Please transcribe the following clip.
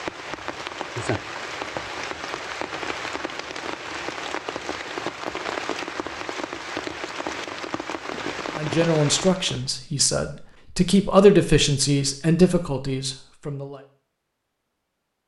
C'est ça. General instructions, he said, to keep other deficiencies and difficulties from the light.